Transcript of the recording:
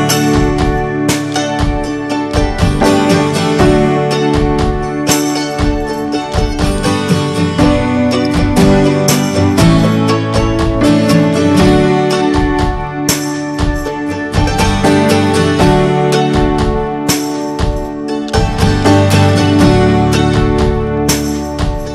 (no speech)